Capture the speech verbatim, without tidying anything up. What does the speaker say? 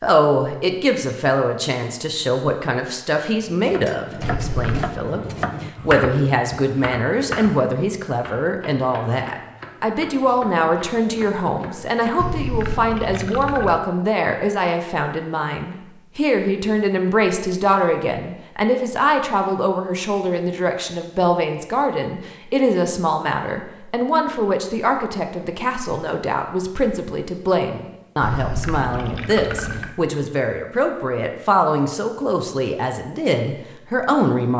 Oh, it gives a fellow a chance to show what kind of stuff he's made of, explained Philip. Whether he has good manners, and whether he's clever, and all that. I bid you all now return to your homes, and I hope that you will find as warm a welcome there as I have found in mine. Here he turned and embraced his daughter again, and if his eye travelled over her shoulder in the direction of Belvane's garden, it is a small matter, and one for which the architect of the castle, no doubt, was principally to blame. Not help smiling at this, which was very appropriate, following so closely, as it did, her own remark.